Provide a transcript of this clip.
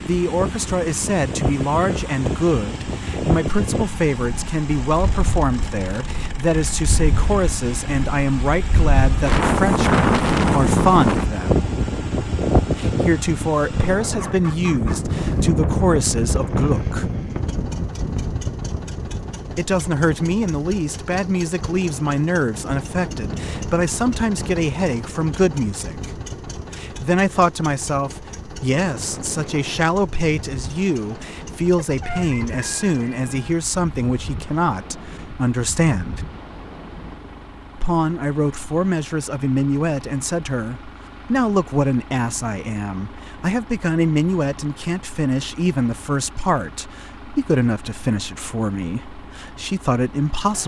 The orchestra is said to be large and good, and my principal favorites can be well performed there, that is to say choruses, and I am right glad that the Frenchmen are fond of them. Heretofore, Paris has been used to the choruses of Gluck. It doesn't hurt me in the least. Bad music leaves my nerves unaffected, but I sometimes get a headache from good music. Then I thought to myself, yes, such a shallow pate as you feels a pain as soon as he hears something which he cannot understand. Upon I wrote 4 measures of a minuet and said to her, "Now look what an ass I am. I have begun a minuet and can't finish even the first part. Be good enough to finish it for me." She thought it impossible.